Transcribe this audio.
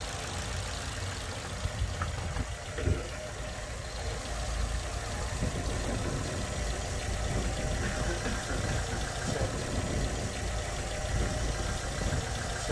(no speech)